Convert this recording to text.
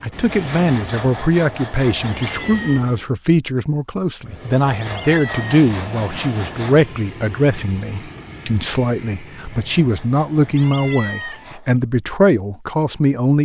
I took advantage of her preoccupation to scrutinize her features more closely than I had dared to do while she was directly addressing me. Slightly, but she was not looking my way, and the betrayal cost me only